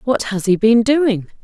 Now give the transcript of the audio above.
What has he been doing?